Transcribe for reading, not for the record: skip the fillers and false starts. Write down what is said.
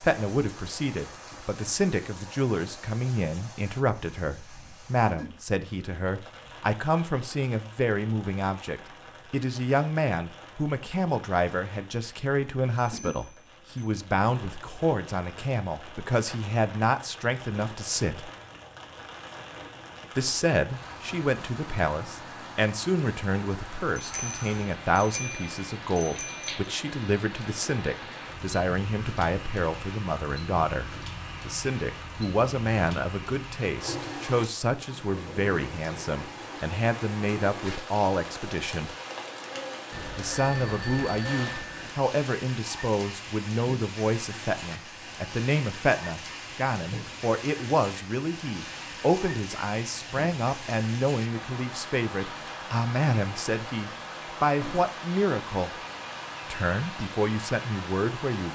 Fetnah would have proceeded, but the syndic of the jewellers coming in, interrupted her. "Madam," said he to her, "I come from seeing a very moving object. It is a young man, whom a camel driver had just carried to an hospital. He was bound with cords on a camel, because he had not strength enough to sit." This said, she went to the palace, and soon returned with a purse containing 1,000 pieces of gold, which she delivered to the syndic, desiring him to buy apparel for the mother and daughter. The syndic, who was a man of a good taste, chose such as were very handsome, and had them made up with all expedition. The son of Abu Ayyub, however indisposed, would know the voice of Fetnah. At the name of Fetnah, Ganem, for it was really he, opened his eyes, sprang up, and knowing the Caliph's favorite, "Ah, madam," said he, "by what miracle?" "Turn, before you sent me word where you